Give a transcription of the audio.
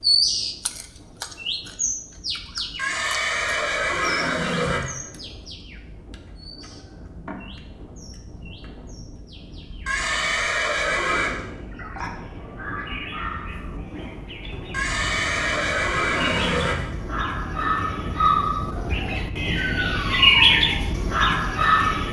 (no speech)